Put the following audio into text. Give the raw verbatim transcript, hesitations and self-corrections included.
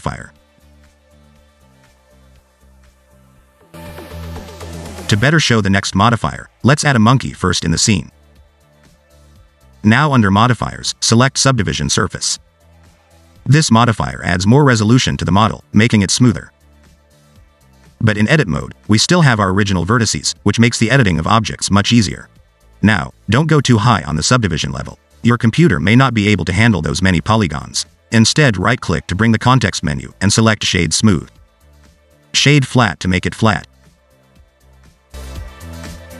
fire. To better show the next modifier, let's add a monkey first in the scene. Now under Modifiers, select Subdivision Surface. This modifier adds more resolution to the model, making it smoother. But in edit mode, we still have our original vertices, which makes the editing of objects much easier. Now, don't go too high on the subdivision level. Your computer may not be able to handle those many polygons. Instead, right-click to bring the context menu and select Shade Smooth. Shade Flat to make it flat.